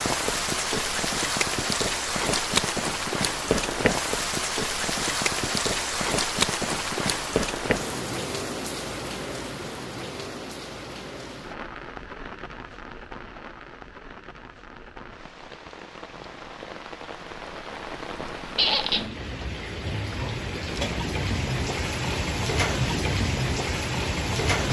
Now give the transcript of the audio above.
(no speech)